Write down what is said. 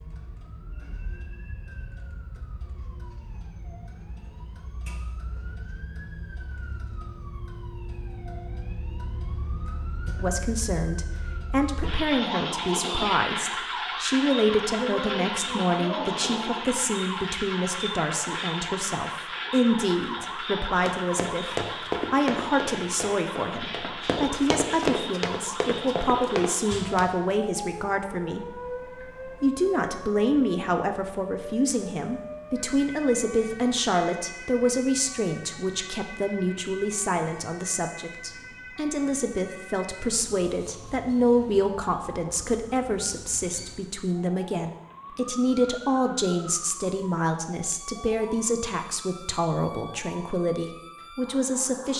Was concerned and preparing her to be surprised. She related to her the next morning the chief of the scene between Mr. Darcy and herself. "Indeed," replied Elizabeth, "I am heartily sorry for him, but he has other feelings which will probably soon drive away his regard for me. You do not blame me, however, for refusing him." Between Elizabeth and Charlotte there was a restraint which kept them mutually silent on the subject, and Elizabeth felt persuaded that no real confidence could ever subsist between them again. It needed all Jane's steady mildness to bear these attacks with tolerable tranquillity, which was a sufficient